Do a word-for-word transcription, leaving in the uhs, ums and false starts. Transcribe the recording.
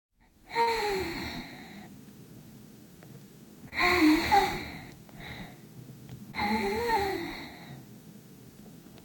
(no speech)